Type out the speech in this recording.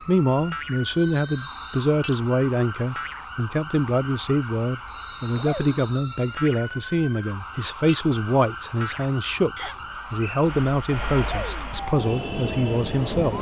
Meanwhile, no sooner had the deserters weighed anchor than Captain Blood received word that the Deputy Governor begged to be allowed to see him again. His face was white and his hands shook as he held them out in protest, as puzzled as he was himself.